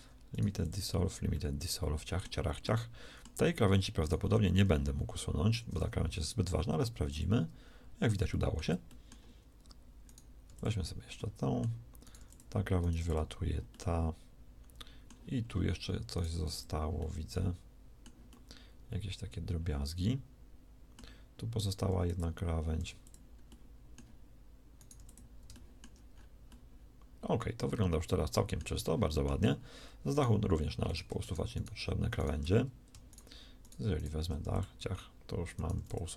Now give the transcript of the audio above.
limited dissolve, ciach, ciarach, ciach. Tej krawędzi prawdopodobnie nie będę mógł usunąć, bo ta krawędź jest zbyt ważna, ale sprawdzimy. Jak widać, udało się. Weźmy sobie jeszcze tą. Ta krawędź wylatuje, ta. I tu jeszcze coś zostało, widzę. Jakieś takie drobiazgi. Tu pozostała jedna krawędź. Ok, to wygląda już teraz całkiem czysto, bardzo ładnie. Z dachu również należy pousuwać niepotrzebne krawędzie. Jeżeli wezmę dach, ciach, to już mam pousuwane.